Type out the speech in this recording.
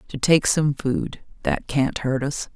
to take some food that can't hurt us.